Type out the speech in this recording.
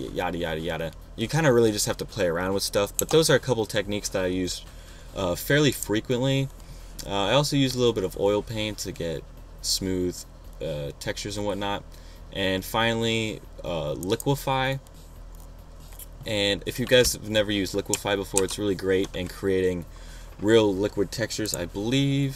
yada yada yada. You kind of really just have to play around with stuff, but those are a couple techniques that I use fairly frequently. I also use a little bit of oil paint to get smooth textures and whatnot. And finally, Liquify. And if you guys have never used Liquify before, it's really great in creating real liquid textures. I believe